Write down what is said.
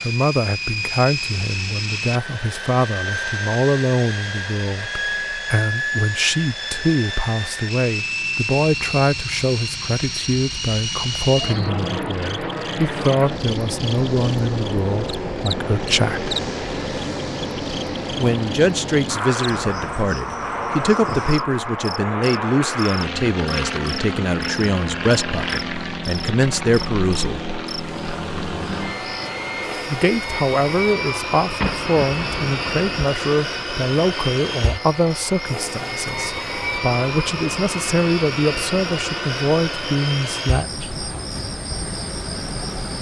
Her mother had been kind to him when the death of his father left him all alone in the world. And when she, too, passed away, the boy tried to show his gratitude by comforting the little girl, who thought there was no one in the world like her Jack. When Judge Straight's visitors had departed, he took up the papers which had been laid loosely on the table as they were taken out of Tryon's breast pocket, and commenced their perusal. The gate, however, is often formed in a great measure by local or other circumstances, by which it is necessary that the observer should avoid being misled.